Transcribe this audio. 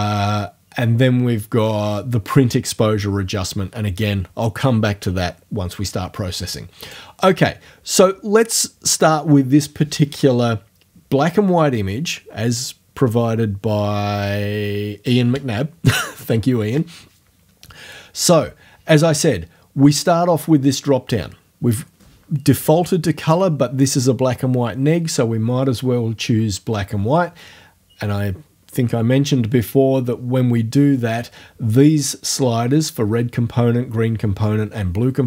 And then we've got the print exposure adjustment. And again, I'll come back to that once we start processing. Okay, so let's start with this particular black and white image as provided by Ian McNabb. Thank you, Ian. So, as I said, we start off with this drop down. We've defaulted to color, but this is a black and white neg, so we might as well choose black and white. And I think I mentioned before that when we do that, these sliders for red component, green component, and blue component